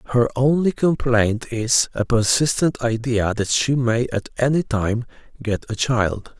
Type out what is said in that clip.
Her only complaint is a persistent idea that she may at any time get a child.